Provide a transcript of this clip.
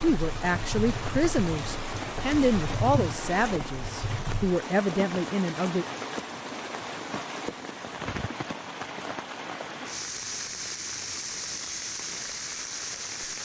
We were actually prisoners, penned in with all those savages, who were evidently in an ugly...